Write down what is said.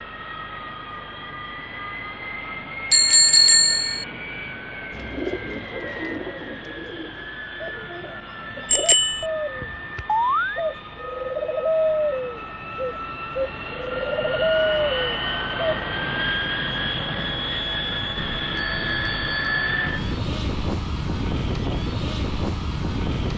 (no speech)